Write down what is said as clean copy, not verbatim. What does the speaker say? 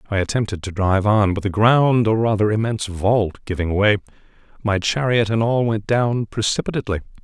I attempted to drive on, but the ground, or rather immense vault, giving way, my chariot and all went down precipitately.